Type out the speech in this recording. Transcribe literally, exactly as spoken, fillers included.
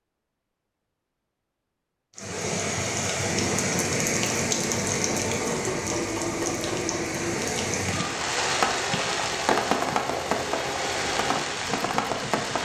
(no speech)